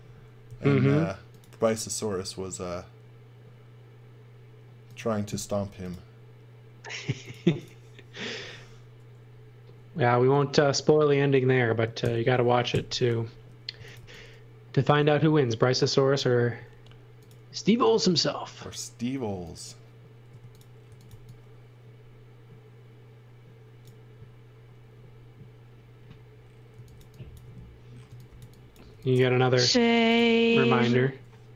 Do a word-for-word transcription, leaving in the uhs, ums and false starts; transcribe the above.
and mm-hmm. uh, Brysosaurus was uh, trying to stomp him. Yeah, we won't uh, spoil the ending there, but uh, you got to watch it to to find out who wins, Brysosaurus or Steve Olds himself. Or Steve Olds. You got another Shame. reminder.